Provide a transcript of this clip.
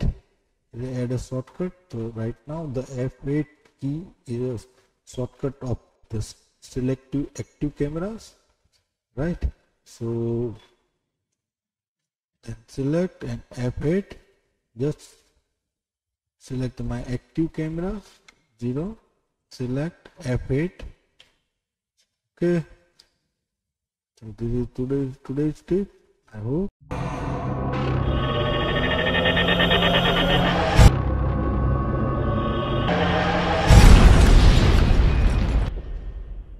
add a shortcut. So right now the F8 key is a shortcut of this selective active cameras, right? So then select and F8, just select my active cameras 0, select F8. Okay, so this is today's tip, I hope.